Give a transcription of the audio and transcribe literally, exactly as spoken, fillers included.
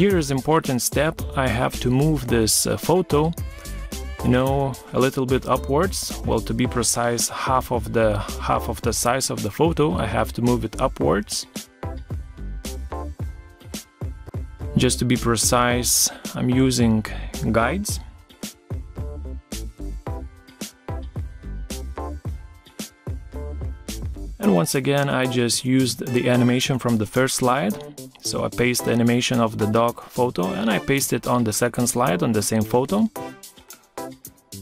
Here is important step. I have to move this uh, photo, you know, a little bit upwards. Well, to be precise, half of the half of the size of the photo, I have to move it upwards. Just to be precise, I'm using guides. And once again, I just used the animation from the first slide. So I paste the animation of the dog photo and I paste it on the second slide on the same photo.